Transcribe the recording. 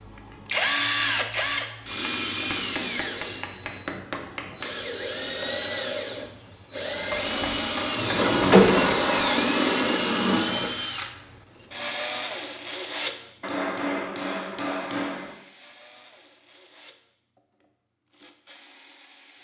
(no speech)